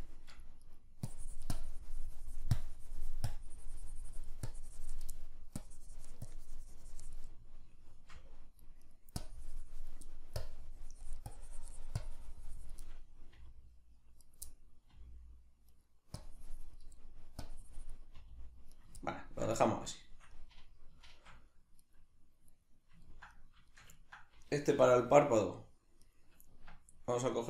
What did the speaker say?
Vale, lo dejamos así. Este para el párpado. Vamos a coger